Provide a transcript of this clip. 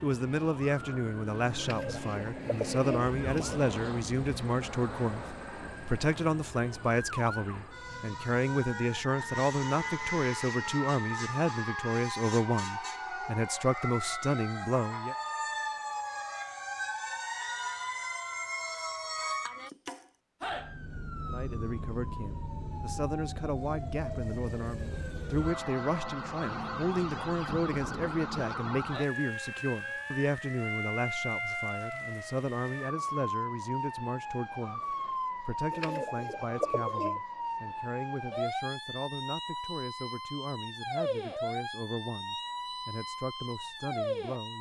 It was the middle of the afternoon when the last shot was fired, and the Southern Army at its leisure resumed its march toward Corinth, protected on the flanks by its cavalry, and carrying with it the assurance that although not victorious over two armies, it had been victorious over one, and had struck the most stunning blow yet. Night in the recovered camp, the Southerners cut a wide gap in the Northern Army, through which they rushed in triumph, holding the Corinth road against every attack and making their rear secure. In the afternoon when the last shot was fired, and the Southern Army at its leisure resumed its march toward Corinth, protected on the flanks by its cavalry, and carrying with it the assurance that although not victorious over two armies, it had been victorious over one, and had struck the most stunning blow